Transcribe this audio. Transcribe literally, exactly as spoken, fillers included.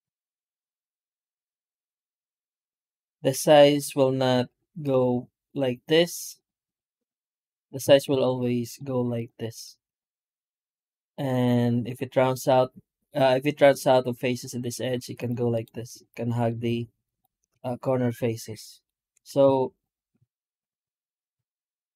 The size will not go like this. The size will always go like this. And if it rounds out, uh, if it rounds out of faces in this edge, it can go like this. It can hug the uh, corner faces. So